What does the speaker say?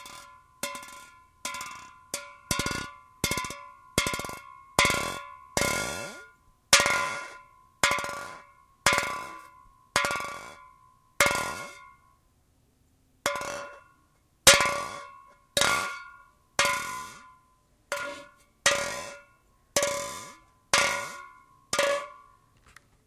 (no speech)